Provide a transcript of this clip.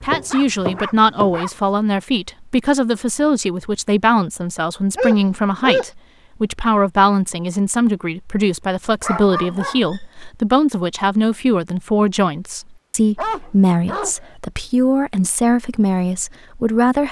Cats usually, but not always, fall on their feet because of the facility with which they balance themselves when springing from a height, which power of balancing is in some degree produced by the flexibility of the heel, the bones of which have no fewer than 4 joints. See, Marius, the pure and seraphic Marius, would rather